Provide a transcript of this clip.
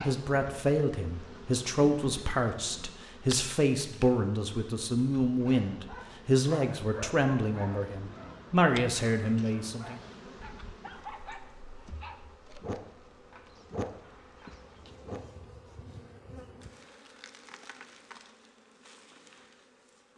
His breath failed him, his throat was parched, his face burned as with the Simoom wind, his legs were trembling under him. Marius heard him lay something.